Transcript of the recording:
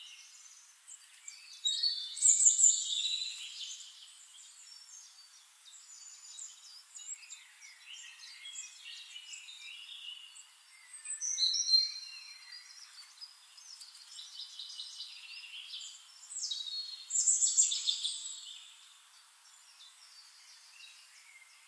(no speech)